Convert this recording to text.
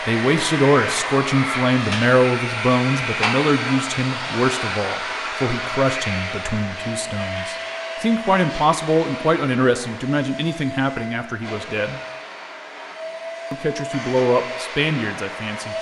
They wasted Oris, scorching flame the marrow of his bones, but the miller used him worst of all, for he crushed him between 2 stones. It seemed quite impossible and quite uninteresting to imagine anything happening after he was dead. Catchers who blow up, Spaniards, I fancy.